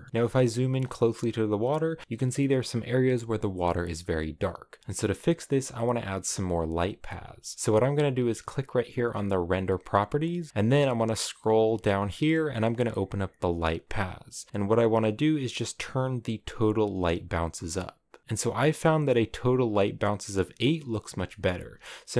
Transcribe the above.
Now if I zoom in closely to the water, you can see there's some areas where the water is very dark. And so to fix this, I want to add some more light paths. So what I'm going to do is click right here on the render properties, and then I'm going to scroll down here and I'm going to open up the light paths. And what I want to do is just turn the total light bounces up. And so I found that a total light bounces of 8 looks much better. So